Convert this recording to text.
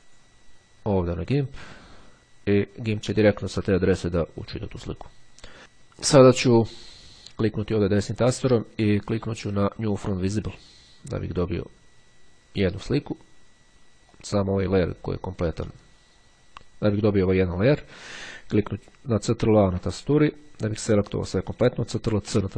ovdje na GIMP i GIMP će direktno sa te adrese da učita tu sliku. Sada ću kliknuti ovdje desnim tasterom i kliknut ću na New from Visible da bih dobio jednu sliku, samo ovaj layer koji je kompletan. Da bih dobio ovaj jedan layer, kliknut na Ctrl A na tastaturi, da bih selektovao sve kompletno, Ctrl C na